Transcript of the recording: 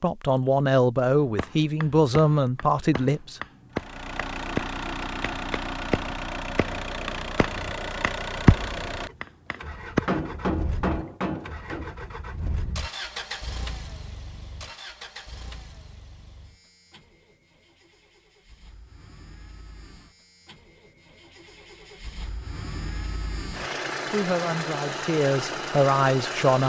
propped on one elbow, with heaving bosom and parted lips. Through her undried tears, her eyes shone